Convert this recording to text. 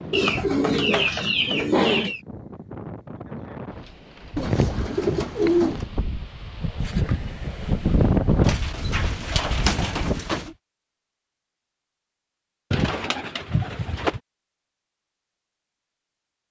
(no speech)